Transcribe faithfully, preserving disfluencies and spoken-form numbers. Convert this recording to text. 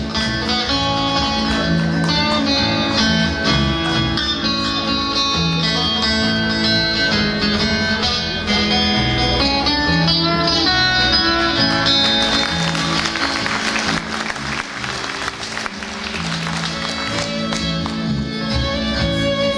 (no speech)